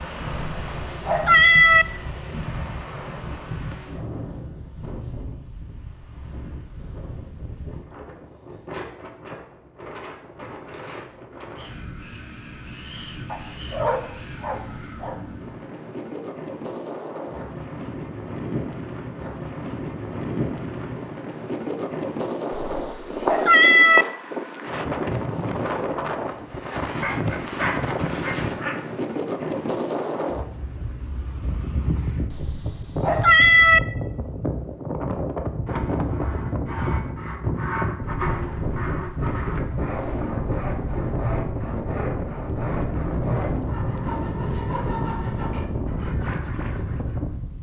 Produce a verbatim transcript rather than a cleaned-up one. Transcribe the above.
(no speech)